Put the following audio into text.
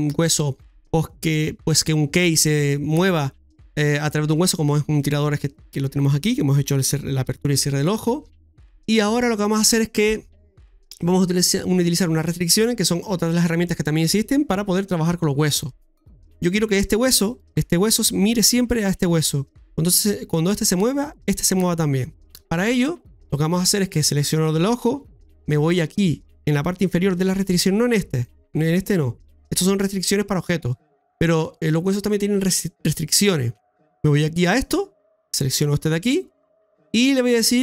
hueso, que un key se mueva a través de un hueso, como es un tirador que lo tenemos aquí, que hemos hecho la apertura y cierre del ojo. Y ahora lo que vamos a hacer es que vamos a utilizar unas restricciones, que son otras de las herramientas que también existen para poder trabajar con los huesos. Yo quiero que este hueso mire siempre a este hueso. Entonces, cuando este se mueva también. Para ello, lo que vamos a hacer es que selecciono lo del ojo, me voy aquí en la parte inferior de la restricción, no en este no. Estos son restricciones para objetos, pero los huesos también tienen restricciones. Me voy aquí a esto, selecciono este de aquí y le voy a decir